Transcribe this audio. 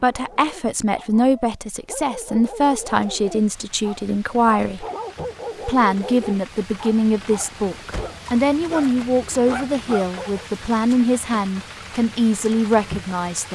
but her efforts met with no better success than the first time she had instituted inquiry. Plan given at the beginning of this book, and anyone who walks over the hill with the plan in his hand can easily recognise them.